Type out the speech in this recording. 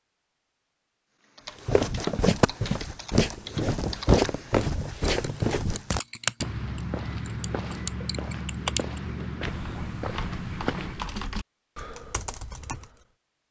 (no speech)